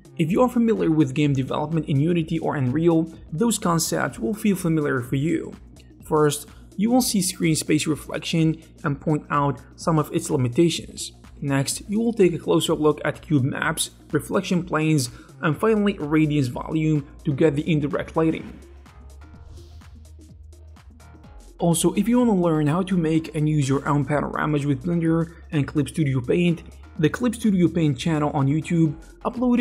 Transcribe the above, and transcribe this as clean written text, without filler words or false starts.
If you are familiar with game development in Unity or Unreal, those concepts will feel familiar for you. First, you will see screen space reflection and point out some of its limitations. Next, you will take a closer look at cube maps, reflection planes, and finally radiance volume to get the indirect lighting. Also, if you want to learn how to make and use your own panoramas with Blender and Clip Studio Paint, the Clip Studio Paint channel on YouTube uploaded